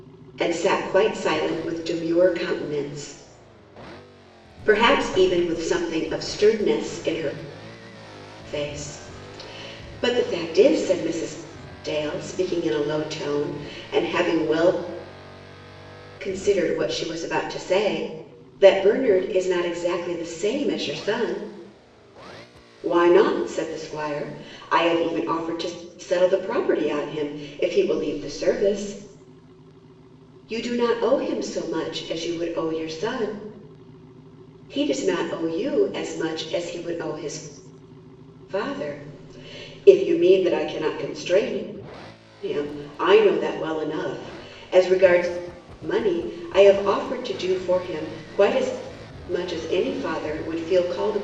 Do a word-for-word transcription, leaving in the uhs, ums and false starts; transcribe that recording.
and sat quite silent with demure countenance, perhaps even with something of sternness in her face. "But the fact is," said Missus Dale, speaking in a low tone, and having well considered what she was about to say, "that Bernard is not exactly the same as your son." "Why not?" said the squire. "I have even offered to settle the property on him if he will leave the service." "You do not owe him so much as you would owe your son. He does not owe you as much as he would owe his father." "If you mean that I cannot constrain him, I know that well enough. As regards money, I have offered to do for him quite as much as any father would feel called